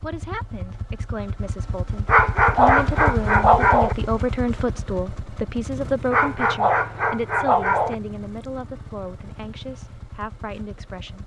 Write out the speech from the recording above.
"What has happened?" exclaimed Mrs. Fulton. Came into the room and looking at the overturned footstool, the pieces of the broken pitcher, and at Sylvia standing in the middle of the floor with an anxious, half-frightened expression.